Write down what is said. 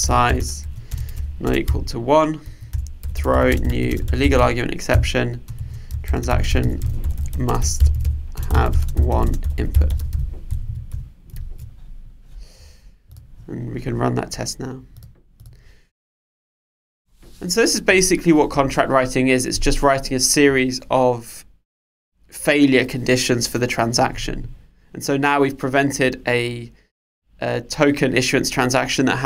size not equal to 1, throw new illegal argument exception, transaction must have 1 input. And we can run that test now. And so this is basically what contract writing is. It's just writing a series of failure conditions for the transaction. And so now we've prevented a token issuance transaction that